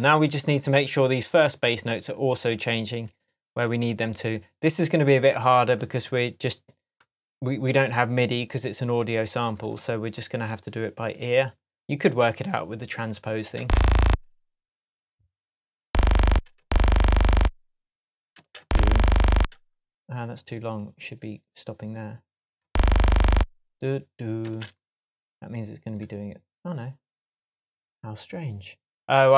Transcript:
Now we just need to make sure these first bass notes are also changing where we need them to. This is going to be a bit harder because we don't have MIDI because it's an audio sample, so we're just going to have to do it by ear. You could work it out with the transpose thing. That's too long. Should be stopping there. That means it's going to be doing it. Oh no. How strange. Oh,